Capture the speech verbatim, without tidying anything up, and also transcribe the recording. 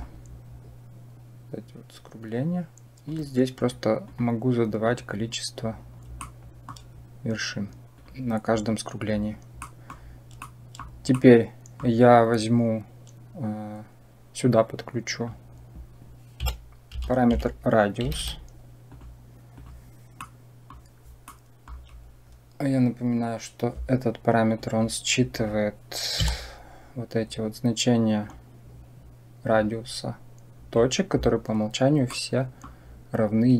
эти вот скругления. И здесь просто могу задавать количество вершин на каждом скруглении. Теперь я возьму, э, сюда подключу параметр радиус. Я напоминаю, что этот параметр, он считывает вот эти вот значения радиуса точек, которые по умолчанию все равны